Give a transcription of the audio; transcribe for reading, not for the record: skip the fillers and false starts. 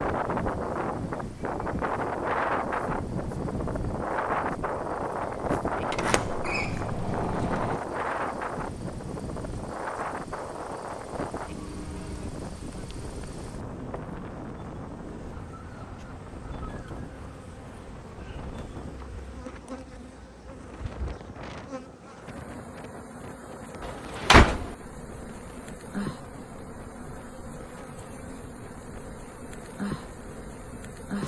(no speech)